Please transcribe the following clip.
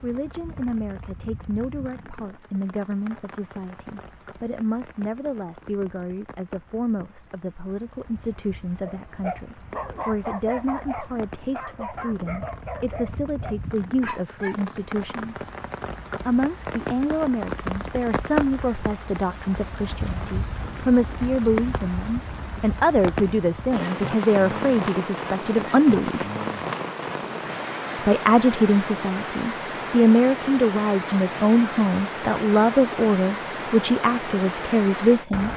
Religion in America takes no direct part in the government of society, but it must nevertheless be regarded as the foremost of the political institutions of that country, for if it does not impart a taste for freedom, it facilitates the use of free institutions. Amongst the Anglo-Americans there are some who profess the doctrines of Christianity from a sincere belief in them, and others who do the same because they are afraid to be suspected of unbelief. By agitating society, the American derives from his own home that love of order which he afterwards carries with him